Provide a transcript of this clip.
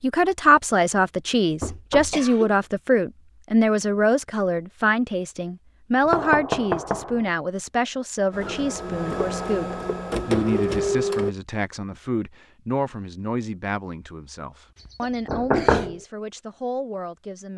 You cut a top slice off the cheese, just as you would off the fruit, and there was a rose-colored, fine-tasting, mellow hard cheese to spoon out with a special silver cheese spoon or scoop. He would neither desist from his attacks on the food, nor from his noisy babbling to himself. One and only cheese for which the whole world gives a